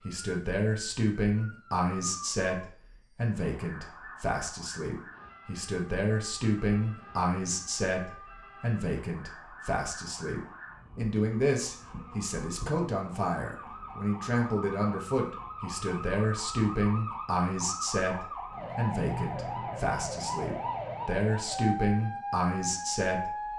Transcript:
He stood there, stooping, eyes set and vacant, fast asleep. He stood there, stooping, eyes set and vacant, fast asleep. In doing this, he set his coat on fire. When he trampled it underfoot, he stood there, stooping, eyes set and vacant, fast asleep. There, stooping, eyes set